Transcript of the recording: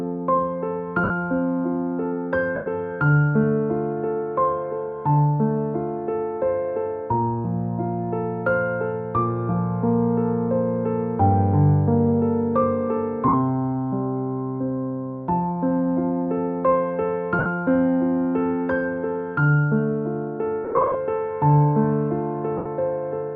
(no speech)